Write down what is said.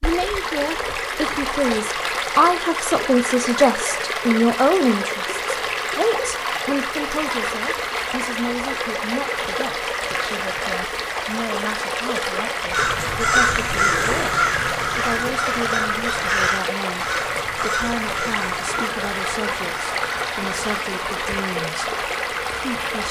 Remain here, if you please. I have something to suggest in your own interests. Wait, and compose yourself. Mrs. Mosey could not forget that she had no matter how politely requested to be here. If I was to be then used to her that name, the time had come to speak of other subjects than the subject of dreams. Think this